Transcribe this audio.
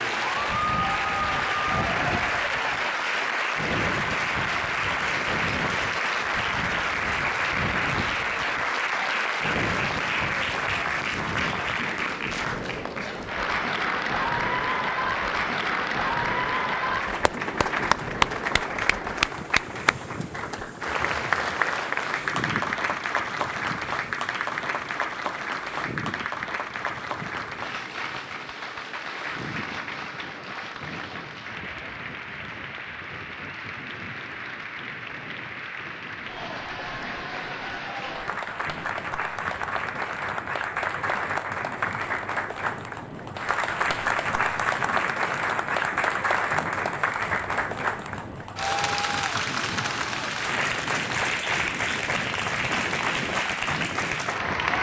(no speech)